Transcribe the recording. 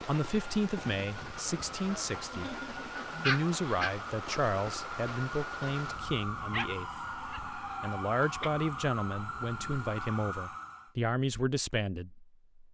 On the 15th of May, 1660, the news arrived that Charles had been proclaimed king on the 8th, and a large body of gentlemen went to invite him over. The armies were disbanded.